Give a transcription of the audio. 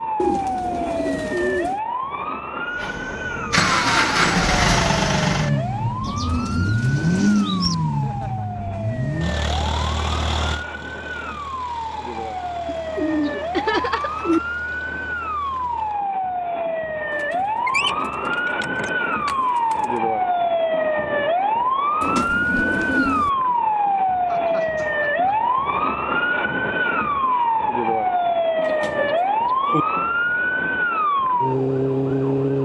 (no speech)